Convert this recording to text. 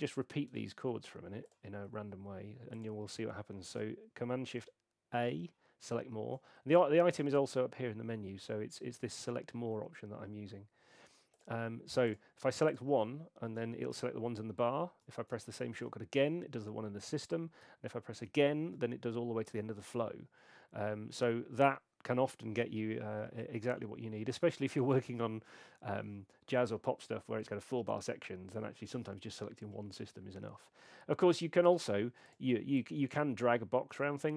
just repeat these chords for a minute in a random way, and you will see what happens. So Command-Shift-A, select more. The item is also up here in the menu, so it's this select more option that I'm using. So if I select one, and then it'll select the ones in the bar. If I press the same shortcut again, it does the one in the system. And if I press again, then it does all the way to the end of the flow. So that can often get you exactly what you need, especially if you're working on jazz or pop stuff where it's got a 4-bar sections. Then actually sometimes just selecting one system is enough. Of course, you can also you can drag a box around things.